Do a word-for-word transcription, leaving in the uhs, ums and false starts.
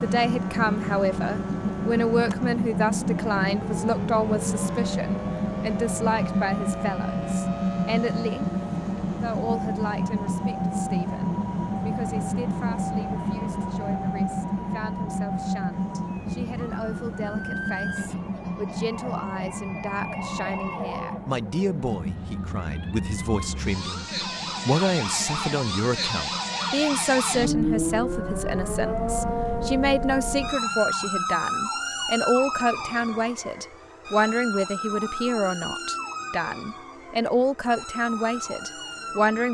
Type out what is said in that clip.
The day had come, however, when a workman who thus declined was looked on with suspicion and disliked by his fellows, and at length, though all had liked and respected Stephen, because he steadfastly refused to join the rest, he found himself shunned. She had an oval, delicate face, with gentle eyes and dark, shining hair. "My dear boy," he cried, with his voice trembling, "what I have suffered on your account." Being so certain herself of his innocence, she made no secret of what she had done, and all Coketown waited, wondering whether he would appear or not. Done, and all Coketown waited, wondering